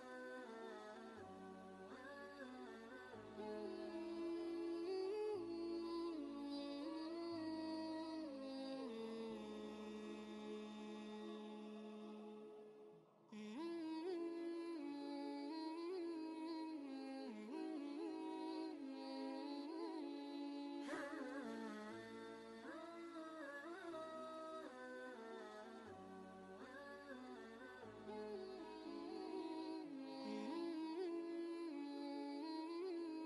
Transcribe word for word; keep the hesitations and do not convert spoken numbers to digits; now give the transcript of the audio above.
(no speech)